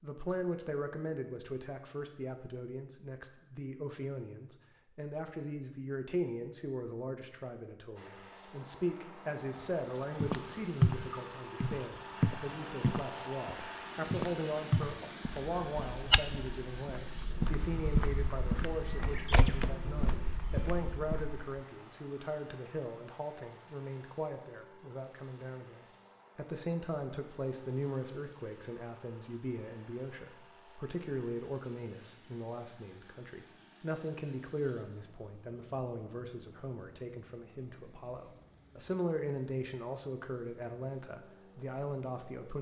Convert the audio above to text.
The plan which they recommended was to attack first the Apododians, next the Ophionians, and after these the Eurytanians, who were the largest tribe in Aetolia, and speak, as is said, a language exceedingly difficult to understand, but eat their flesh raw. After holding on for a long while without either giving way, the Athenians, aided by their horse, of which the enemy had none, at length routed the Corinthians, who retired to the hill, and halting, remained quiet there, without coming down again. At the same time took place the numerous earthquakes in Athens, Euboea, and Boeotia, particularly at Orchomenus, in the last named country. Nothing can be clearer on this point than the following verses of Homer, taken from a hymn to Apollo. A similar inundation also occurred at Atalanta, the island off the